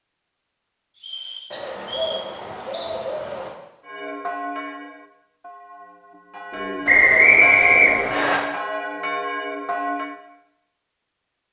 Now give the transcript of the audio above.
(no speech)